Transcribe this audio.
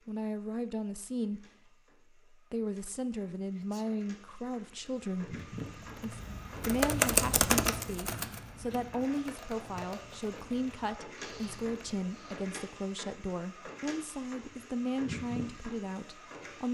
When I arrived on the scene, they were the center of an admiring crowd of children. The man had half painted his face, so that only his profile showed clean cut and square chin against the closed-shut door. One side is the man trying to put it out.